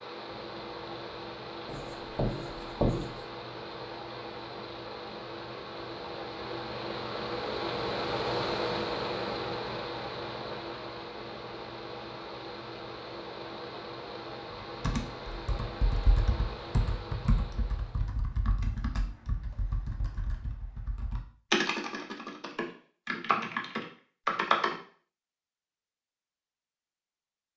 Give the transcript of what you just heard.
(no speech)